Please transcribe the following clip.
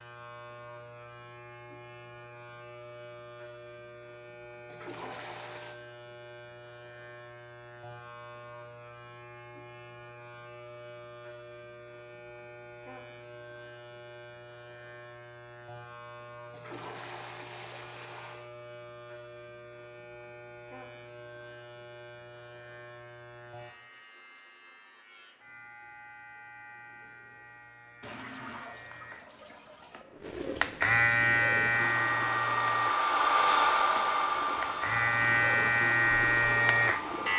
(no speech)